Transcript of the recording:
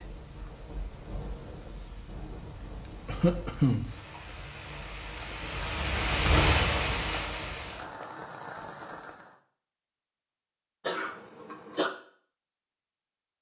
(no speech)